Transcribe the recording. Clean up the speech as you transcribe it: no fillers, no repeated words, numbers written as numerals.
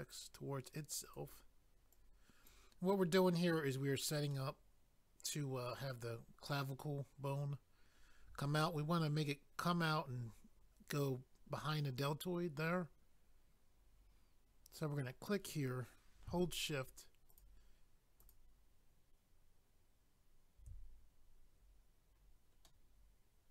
towards itself. What we're doing here is we are setting up to have the clavicle bone come out. We want to make it come out and go behind the deltoid there. So we're going to click here, hold shift,